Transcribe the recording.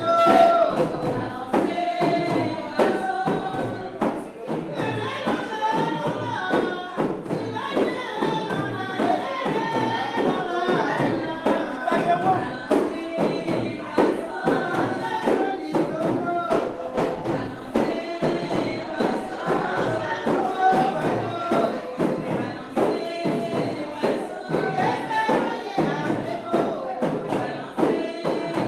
(no speech)